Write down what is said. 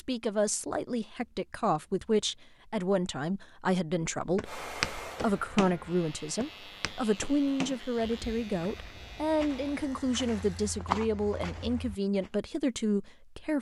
speak of a slightly hectic cough with which, at one time, I had been troubled, of a chronic rheumatism, of a twinge of hereditary gout, and in conclusion of the disagreeable and inconvenient but hitherto careful